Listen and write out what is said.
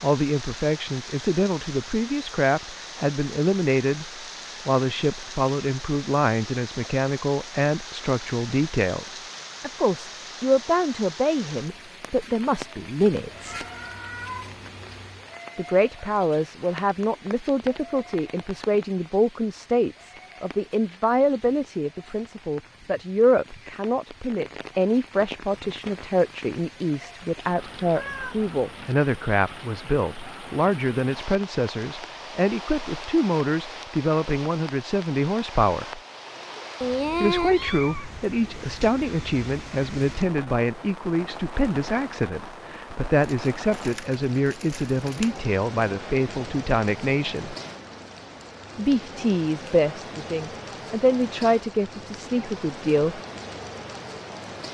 All the imperfections incidental to the previous craft had been eliminated, while the ship followed improved lines in its mechanical and structural details. Of course, you are bound to obey him, but there must be limits. The great powers will have not little difficulty in persuading the Balkan states of the inviolability of the principle that Europe cannot permit any fresh partition of territory in the East without her approval. Another craft was built, larger than its predecessors, and equipped with 2 motors developing 170 horsepower. It is quite true that each astounding achievement has been attended by an equally stupendous accident, but that is accepted as a mere incidental detail by the faithful Teutonic nations. Beef tea is best, we think, and then we try to get it to sleep a good deal.